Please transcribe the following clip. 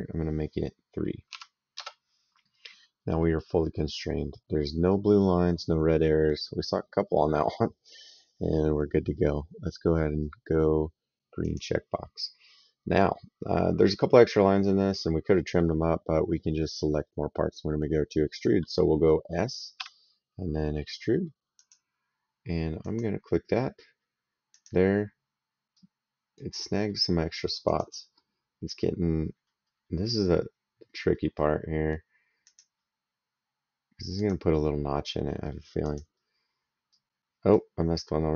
I'm going to make it 3. Now we are fully constrained. There's no blue lines, no red errors. We saw a couple on that one, and we're good to go. Let's go ahead and go green checkbox. Now, there's a couple extra lines in this, and we could have trimmed them up, but we can just select more parts when we go to extrude. So we'll go S, and then extrude, and I'm going to click that. There, it snags some extra spots. It's getting, this is a tricky part here. This is going to put a little notch in it, I have a feeling. Oh, I messed one over.